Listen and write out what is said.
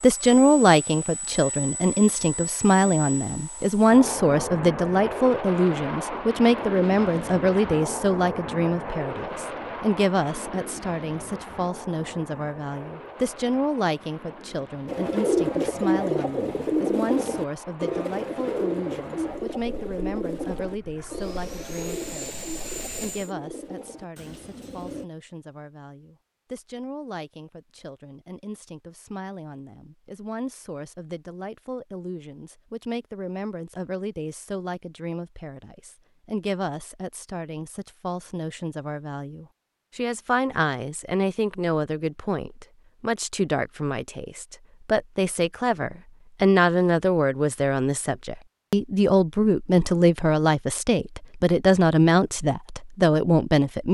This general liking for the children and instinct of smiling on them is one source of the delightful illusions which make the remembrance of early days so like a dream of paradise, and give us, at starting, such false notions of our value. This general liking for the children and instinct of smiling on them is one source of the delightful illusions which make the remembrance of early days so like a dream of paradise, and give us, at starting, such false notions of our value. This general liking for the children and instinct of smiling on them is one source of the delightful illusions which make the remembrance of early days so like a dream of paradise, and give us, at starting, such false notions of our value. She has fine eyes, and I think no other good point. Much too dark for my taste, but they say clever, and not another word was there on this subject. The old brute meant to leave her a life estate, but it does not amount to that, though it won't benefit me.